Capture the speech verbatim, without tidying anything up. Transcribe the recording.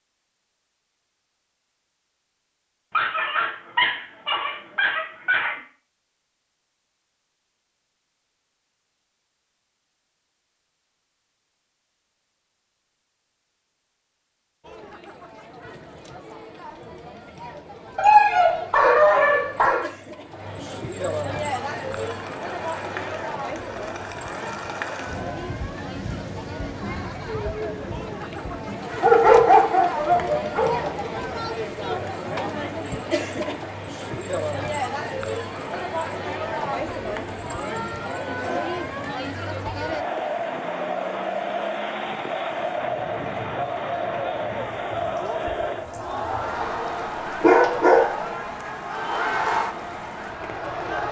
(no speech)